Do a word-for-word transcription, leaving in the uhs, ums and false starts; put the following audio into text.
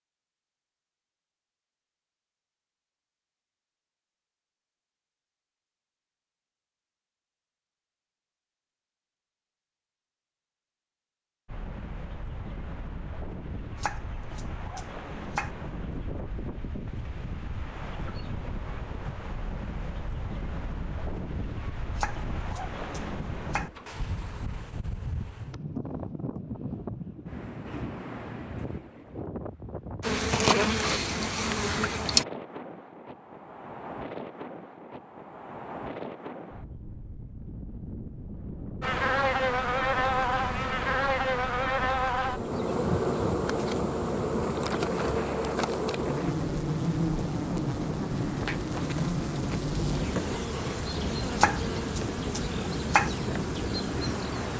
(no speech)